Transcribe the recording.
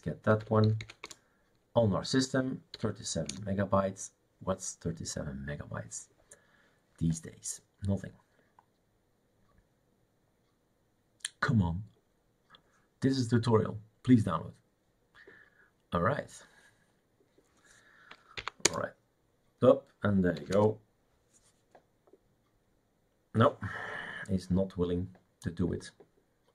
get that one on our system. 37 megabytes. What's 37 megabytes these days? Nothing. Come on. This is the tutorial. Please download. All right. Up, and there you go. No, it's not willing to do it.